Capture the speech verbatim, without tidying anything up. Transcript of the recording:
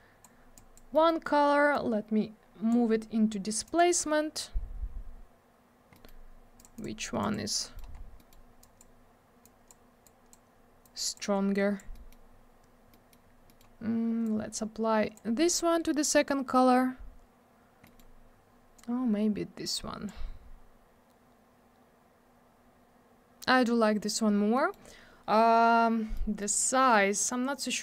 one color. Let me move it into displacement. Which one is stronger? Mm, let's apply this one to the second color. Oh, maybe this one. I do like this one more. Um, the size, I'm not so sure